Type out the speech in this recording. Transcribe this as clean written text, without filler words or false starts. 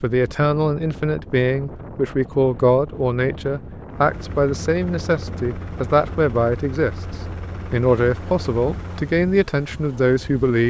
For the eternal and infinite being, which we call God or nature, acts by the same necessity as that whereby it exists, in order, if possible, to gain the attention of those who believe